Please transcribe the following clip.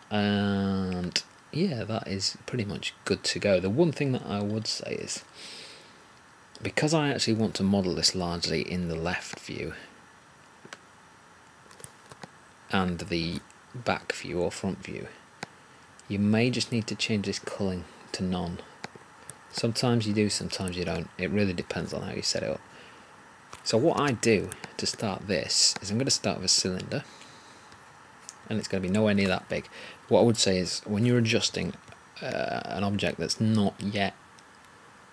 And yeah, that is pretty much good to go. The one thing that I would say is, because I actually want to model this largely in the left view and the back view or front view, you may just need to change this culling to none. Sometimes you do, sometimes you don't. It really depends on how you set it up. So what I do to start this is I'm going to start with a cylinder, and it's going to be nowhere near that big. What I would say is, when you're adjusting an object that's not yet